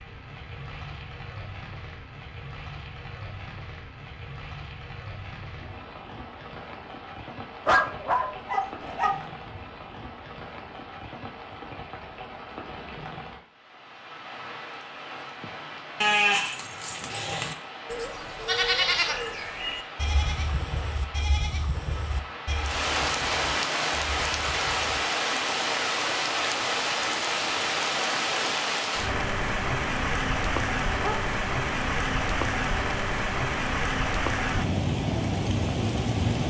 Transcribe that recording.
(no speech)